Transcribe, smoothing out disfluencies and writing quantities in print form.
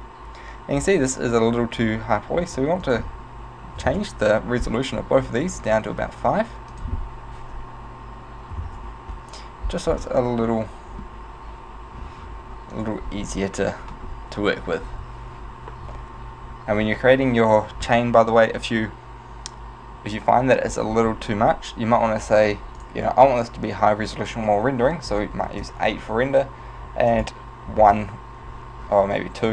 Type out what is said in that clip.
You can see this is a little too high poly, so we want to change the resolution of both of these down to about 5. Just so it's a little easier to work with. And when you're creating your chain, by the way, if you find that it's a little too much, you might want to say, you know, I want this to be high resolution while rendering, so you might use 8 for render and 1 or maybe 2